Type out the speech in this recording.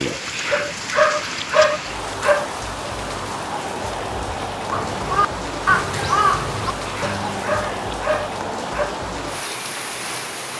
(no speech)